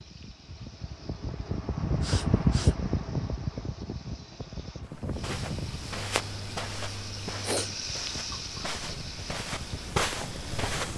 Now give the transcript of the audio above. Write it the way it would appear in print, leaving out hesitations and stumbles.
(no speech)